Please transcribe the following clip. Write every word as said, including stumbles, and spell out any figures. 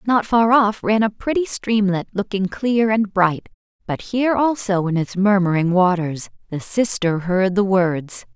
Not far off ran a pretty streamlet looking clear and bright, but here also in its murmuring waters the sister heard the words,